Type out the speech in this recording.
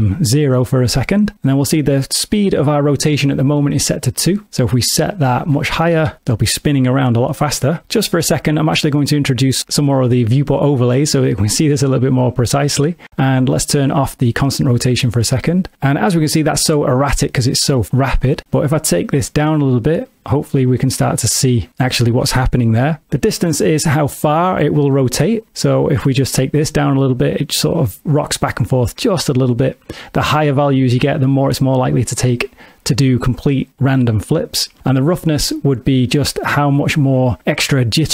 0 for a second. And then we'll see the speed of our rotation at the moment is set to 2. So if we set that much higher, they'll be spinning around a lot faster. Just for a second, I'm actually going to introduce some more of the viewport overlays so we can see this a little bit more precisely. And let's turn off the constant rotation for a second. And as we can see, that's so erratic because it's so rapid. But if I take this down a little bit, hopefully we can start to see actually what's happening there. The distance is how far it will rotate. So if we just take this down a little bit, it sort of rocks back and forth just a little bit. The higher values you get, the more it's more likely to do complete random flips. And the roughness would be just how much more extra jitter